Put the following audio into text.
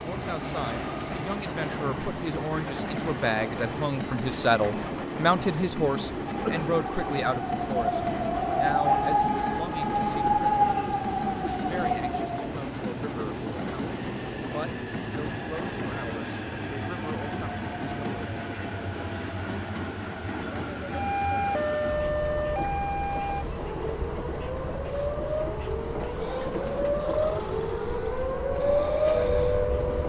Once outside, the young adventurer put his oranges into a bag that hung from his saddle, mounted his horse, and rode quickly out of the forest. Now, as he was longing to see the princesses, and very anxious to come to a river or a fountain, but, though he rode for hours, no river or fountain was found.